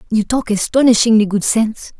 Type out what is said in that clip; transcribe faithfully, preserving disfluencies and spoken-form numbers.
You talk astonishingly good sense.